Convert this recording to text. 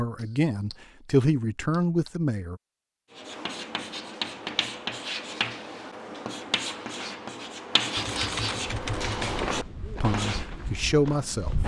again till he returned with the mare. To show myself.